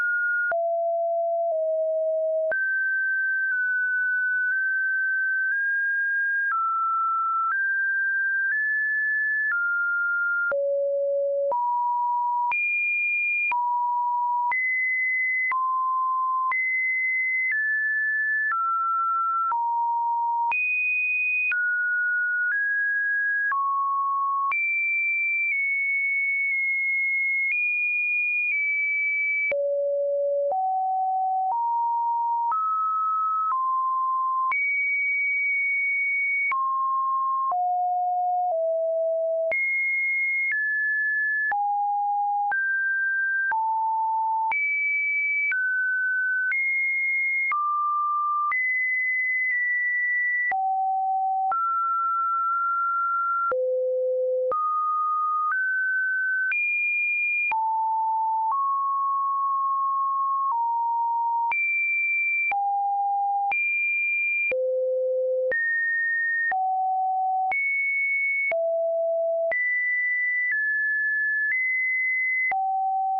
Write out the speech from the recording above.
(no speech)